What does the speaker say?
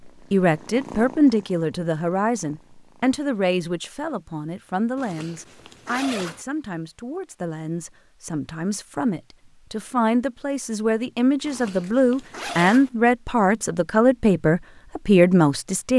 erected perpendicular to the horizon and to the rays which fell upon it from the lens. I moved sometimes towards the lens, sometimes from it, to find the places where the images of the blue and red parts of the colored paper appeared most distinct.